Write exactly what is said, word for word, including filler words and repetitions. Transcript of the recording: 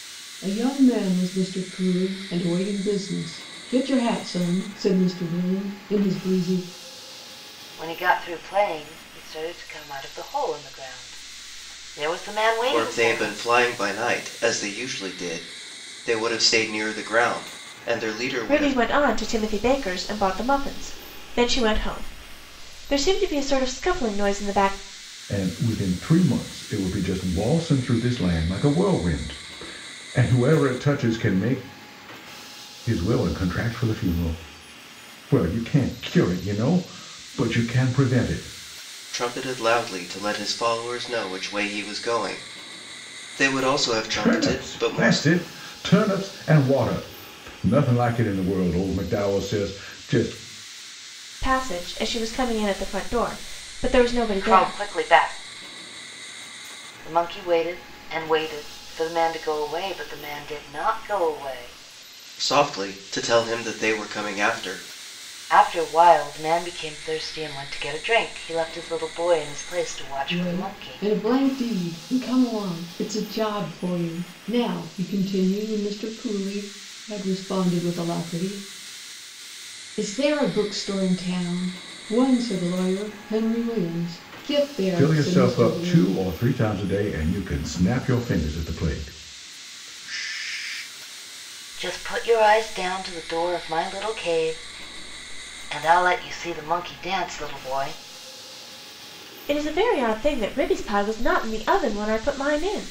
A young man was Mister Cooley, and awaiting business. "Get your hat, son," said Mister Dillon in his breezy. When he got through playing, it started to come out of the hole in the ground. There was the man waiting for him. Or if they had been flying by night, as they usually did, they would have stayed nearer the ground, and their leader would Ruby have... went on to Timothy Baker's and bought the muffins. Then she went home. There seemed to be a sort of scuffling noise in the back. And within three months, it will be just waltzing through this land like a whirlwind. And whoever it touches can make his will and contract for the funeral. Well, you can't cure it, you know, but you can prevent it. Trumpeted loudly to let his followers know which way he was going. They would also have trumpeted, turnips, but more... That's it. Turnips and water. Nothing like it in the world, old McDowell says. Just... Passage as she was coming in at the front door, but there was nobody there. Crawled quickly back. The monkey waited and waited for the man to go away, but the man did not go away. Softly, to tell him that they were coming after. After a while, the man became thirsty and went to get a drink. He left his little boy in his place to watch for the monkey. And a blank deed. And come along. It's a job for you. Now, he continued when Mister Cooley had responded with alacrity. Is there a bookstore in town? One, said the lawyer, Henry Williams. Get there. Fill yourself up two or three times a day and you can snap your fingers at the plague. Just put your eyes down to the door of my little cave, and I'll let you see the monkey dance, little boy. It is a very odd thing that Ribby's pie was not in the oven when I put mine in.